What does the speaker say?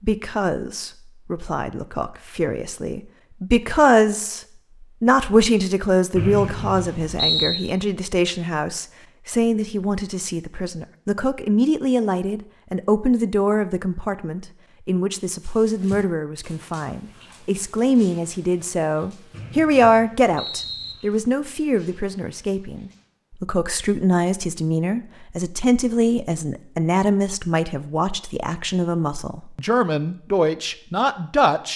"Because," replied Lecoq furiously, "because," not wishing to disclose the real cause of his anger, he entered the station house, saying that he wanted to see the prisoner. Lecoq immediately alighted and opened the door of the compartment in which the supposed murderer was confined, exclaiming as he did so, "Here we are, get out!" There was no fear of the prisoner escaping. Lecoq scrutinized his demeanor as attentively as an anatomist might have watched the action of a muscle. German, Deutsch, not Dutch,